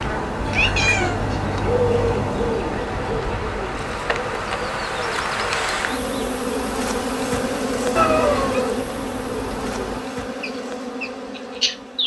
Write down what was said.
(no speech)